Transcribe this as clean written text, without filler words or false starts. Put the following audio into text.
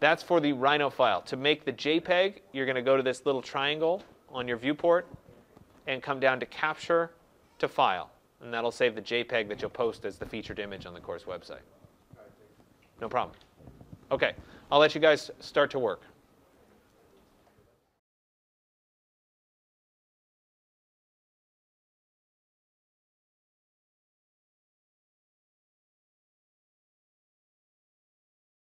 That's for the Rhino file. To make the JPEG, you're going to go to this little triangle on your viewport and come down to Capture to File. And that'll save the JPEG that you'll post as the featured image on the course website. No problem. OK, I'll let you guys start to work.